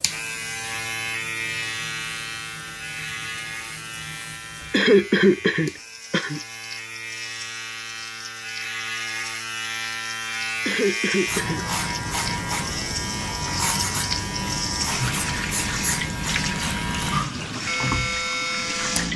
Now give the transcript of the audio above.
(no speech)